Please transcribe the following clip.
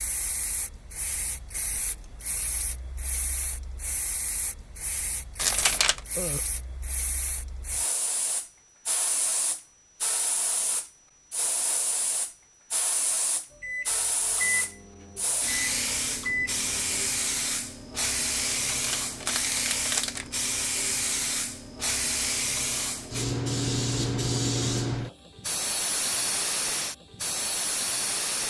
(no speech)